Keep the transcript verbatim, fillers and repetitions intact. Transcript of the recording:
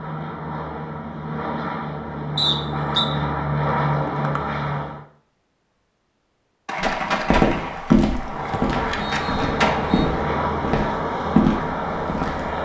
(no speech)